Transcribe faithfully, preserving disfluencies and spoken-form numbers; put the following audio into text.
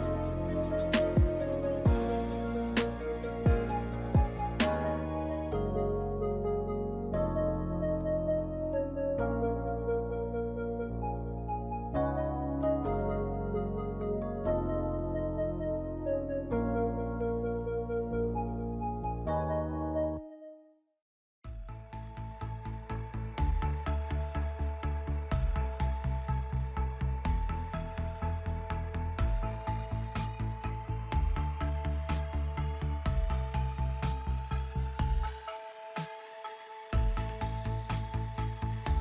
(no speech)